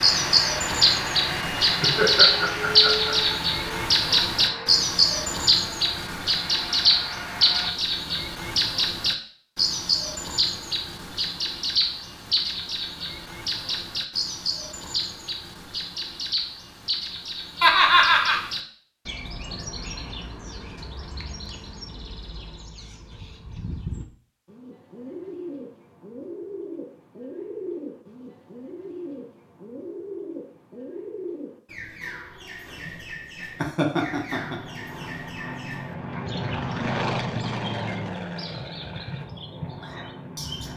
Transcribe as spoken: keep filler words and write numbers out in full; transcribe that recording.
(no speech)